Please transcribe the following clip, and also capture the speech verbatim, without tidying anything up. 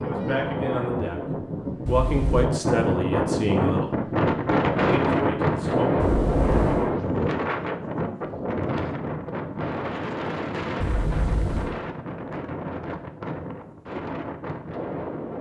I was back again on the deck, walking quite steadily and seeing little. I leaned away to the smoke.